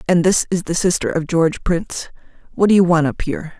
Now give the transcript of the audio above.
And this is the sister of George Prince. What do you want up here?"